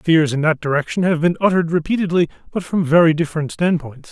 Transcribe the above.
Fears in that direction have been uttered repeatedly, but from very different standpoints.